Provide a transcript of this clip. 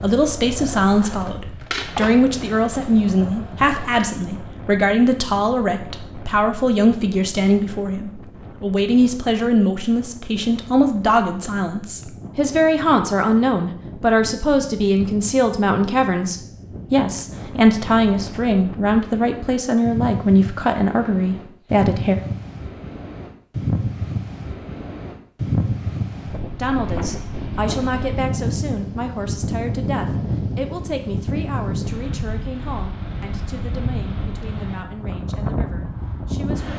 A little space of silence followed, during which the Earl sat musingly, half absently, regarding the tall, erect, powerful young figure standing before him, awaiting his pleasure in motionless, patient, almost dogged silence. His very haunts are unknown, but are supposed to be in concealed mountain caverns. Yes, and tying a string round the right place on your leg when you've cut an artery, added Harry. Donald is. I shall not get back so soon. My horse is tired to death. It will take me 3 hours to reach Hurricane Hall and to the domain between the mountain range and the river. She was